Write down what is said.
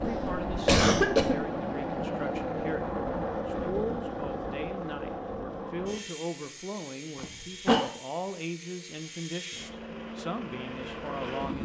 Every part of the city during the Reconstruction period. Schools, both day and night, were filled to overflowing with people of all ages and conditions, some being as far along